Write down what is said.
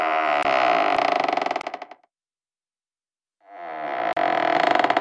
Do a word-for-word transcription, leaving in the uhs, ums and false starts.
(no speech)